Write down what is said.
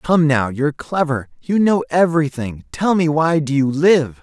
Come now, you're clever. You know everything. Tell me, why do you live?